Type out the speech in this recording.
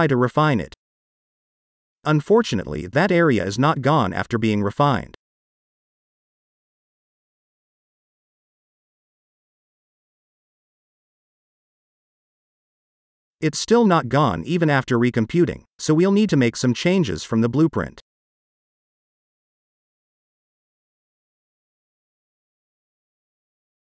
to refine it. Unfortunately, that area is not gone after being refined. It's still not gone even after recomputing, so we'll need to make some changes from the blueprint.